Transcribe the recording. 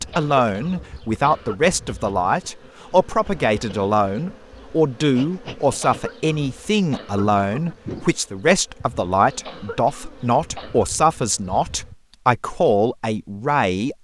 alone without the rest of the light, or propagated alone, or do or suffer anything alone, which the rest of the light doth not or suffers not, I call a ray